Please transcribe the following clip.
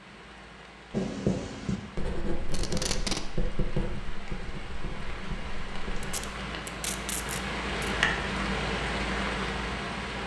(no speech)